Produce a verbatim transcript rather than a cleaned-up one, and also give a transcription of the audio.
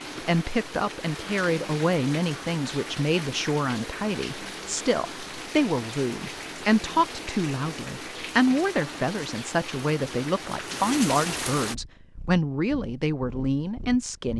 and picked up and carried away many things which made the shore untidy. Still, they were rude, and talked too loudly, and wore their feathers in such a way that they looked like fine large birds, when really they were lean and skinny